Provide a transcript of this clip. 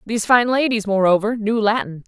These fine ladies, moreover, knew Latin,